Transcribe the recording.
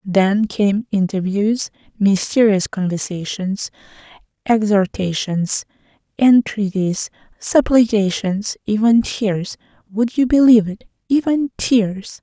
Then came interviews, mysterious conversations, exhortations, entreaties, supplications, even tears. Would you believe it? Even tears.